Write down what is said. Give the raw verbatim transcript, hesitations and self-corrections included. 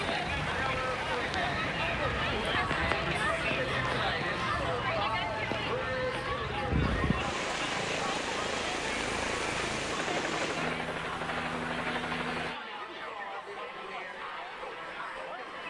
(no speech)